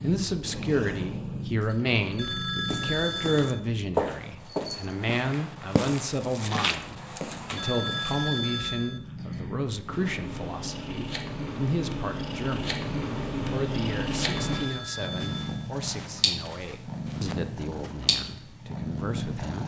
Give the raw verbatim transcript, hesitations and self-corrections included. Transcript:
In this obscurity he remained, with the character of a visionary and a man of unsettled mind, until the promulgation of the Rosicrucian philosophy in his part of Germany, towards the year sixteen oh seven or sixteen oh eight. Permitted the old man to converse with him